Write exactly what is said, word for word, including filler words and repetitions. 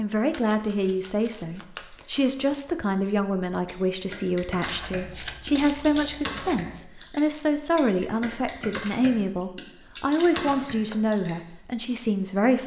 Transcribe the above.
I'm very glad to hear you say so. She is just the kind of young woman I could wish to see you attached to. She has so much good sense, and is so thoroughly unaffected and amiable. I always wanted you to know her, and she seems very